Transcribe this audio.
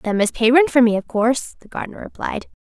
"Then must pay rent for me, of course," the gardener replied.